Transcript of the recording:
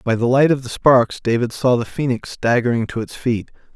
By the light of the sparks, David saw the phoenix staggering to its feet,